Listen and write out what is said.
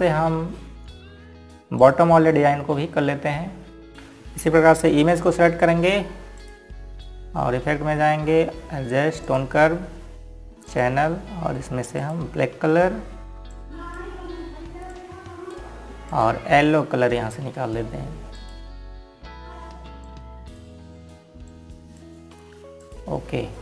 से हम बॉटम वाले डिज़ाइन को भी कर लेते हैं। इसी प्रकार से इमेज को सेलेक्ट करेंगे और इफेक्ट में जाएंगे, एडजस्ट टोन कर्व, चैनल, और इसमें से हम ब्लैक कलर और येलो कलर यहाँ से निकाल लेते हैं। ओके।